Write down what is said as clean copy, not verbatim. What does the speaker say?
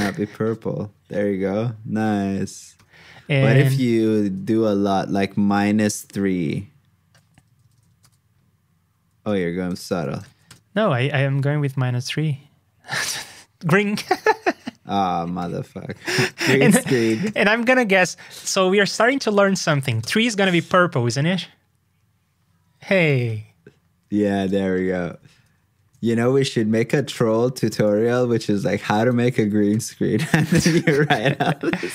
Happy purple. There you go. Nice. And what if you do a lot, like -3? Oh, you're going subtle. No, I am going with -3. Green. Ah, motherfucker. Green. And I'm going to guess. So we are starting to learn something. 3 is going to be purple, isn't it? Hey. Yeah, there we go. You know, we should make a troll tutorial, which is like how to make a green screen. And then you write out